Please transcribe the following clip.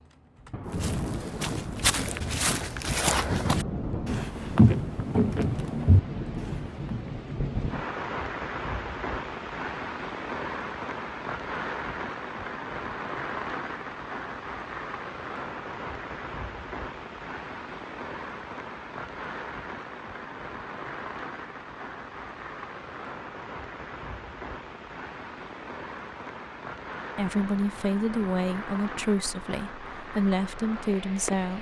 Everybody faded away unobtrusively and left them to themselves.